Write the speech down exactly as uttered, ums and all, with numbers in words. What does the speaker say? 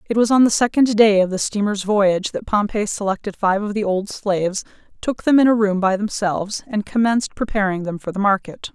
It was on the second day of the steamer's voyage that Pompey selected five of the old slaves, took them in a room by themselves, and commenced preparing them for the market.